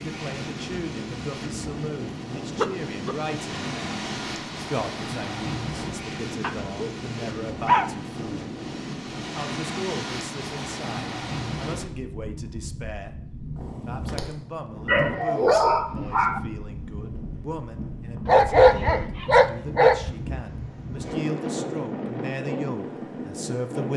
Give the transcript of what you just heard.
They're playing the tune in the Guffey Saloon. It's cheery and bright. God, the time since the bitter dawn, but never a bite of food. I'll just go over and slip inside. I mustn't give way to despair. Perhaps I can bum a little booze. Boys are feeling good. Woman, in a better world, must do the best she can. Must yield the stroke and bear the yoke, and serve the